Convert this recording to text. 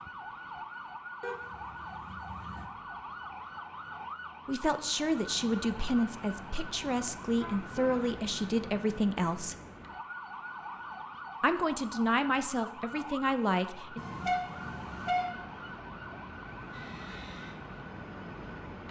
We felt sure that she would do penance as picturesquely and thoroughly as she did everything else. I'm going to deny myself everything I like.